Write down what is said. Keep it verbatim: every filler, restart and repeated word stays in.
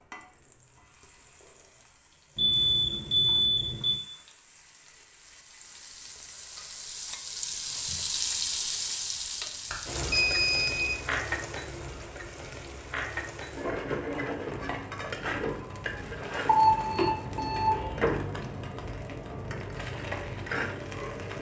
(no speech)